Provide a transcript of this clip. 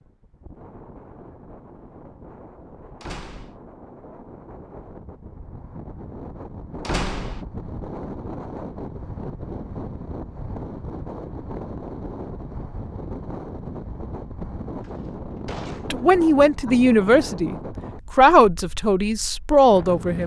When he went to the university, crowds of toadies sprawled over him.